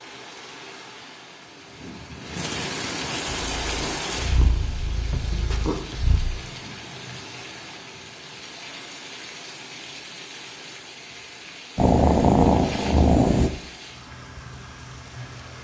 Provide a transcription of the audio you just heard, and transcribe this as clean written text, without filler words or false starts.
(no speech)